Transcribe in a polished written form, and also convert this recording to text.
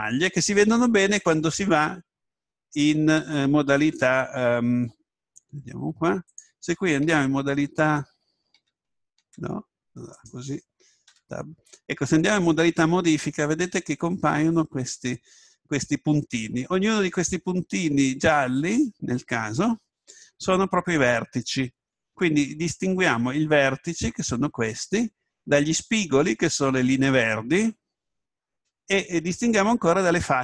che si vedono bene quando si va in modalità, vediamo qua, se qui andiamo in modalità, no, così, tab. Ecco, se andiamo in modalità modifica, vedete che compaiono questi puntini. Ognuno di questi puntini gialli, nel caso, sono proprio i vertici. Quindi distinguiamo i vertici, che sono questi, dagli spigoli, che sono le linee verdi, e distinguiamo ancora dalle facce.